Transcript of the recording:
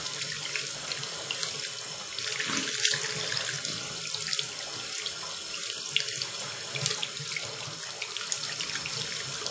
(no speech)